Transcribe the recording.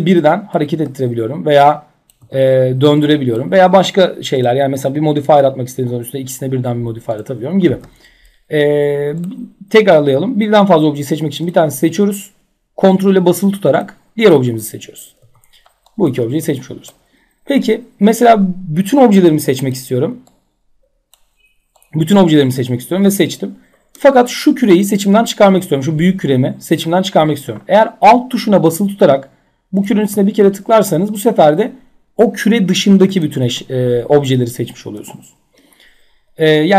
birden hareket ettirebiliyorum veya döndürebiliyorum veya başka şeyler, yani mesela bir modifier atmak istediğim zaman üstüne ikisine birden bir modifier atabiliyorum gibi. Tekrarlayalım. Birden fazla objeyi seçmek için bir tanesi seçiyoruz. Kontrole basılı tutarak diğer objemizi seçiyoruz. Bu iki objeyi seçmiş oluruz. Peki mesela bütün objelerimi seçmek istiyorum. Bütün objelerimi seçmek istiyorum ve seçtim. Fakat şu küreyi seçimden çıkarmak istiyorum. Şu büyük küremi seçimden çıkarmak istiyorum. Eğer alt tuşuna basılı tutarak bu kürenin üstüne bir kere tıklarsanız bu sefer de o küre dışındaki bütün objeleri seçmiş oluyorsunuz. Yani